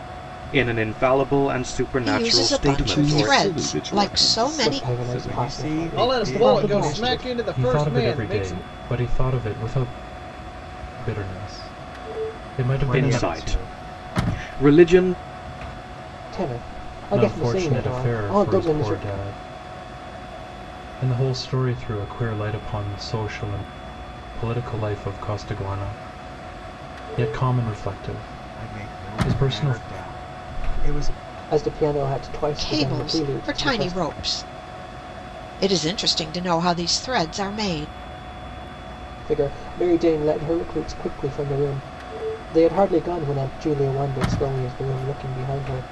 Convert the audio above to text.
in an infallible and supernatural statement. He uses a bunch of threads, like so many. I'll let his bullet go smack into the first man. Every day, but he thought of it without bitterness. It might have been insight. Religion. An unfortunate affair for his poor dad. And the whole story threw a queer light upon the social and political life of Costaguana, yet calm and reflective. His personal... As the piano had twice cables for tiny ropes. It is interesting to know how these threads are made. Mary Jane led her recruits quickly from the room. They had hardly gone when Aunt Julia wandered slowly into the room, looking behind her.